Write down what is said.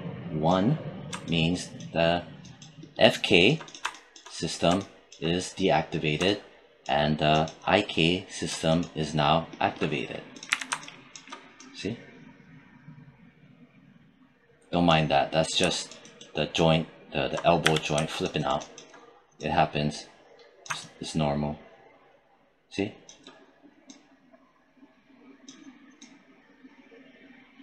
1 means the FK system is deactivated and the IK system is now activated. See? Don't mind that. That's just the joint, the elbow joint flipping out. It happens. It's normal. See?